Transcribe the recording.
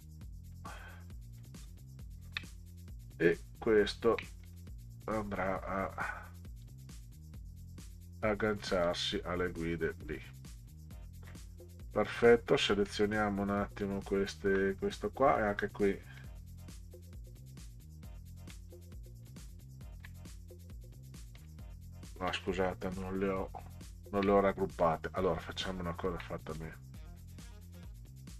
e questo andrà a agganciarsi alle guide lì. Perfetto, selezioniamo un attimo questo qua e anche qui no, scusate, non le ho raggruppate. Allora facciamo una cosa fatta bene.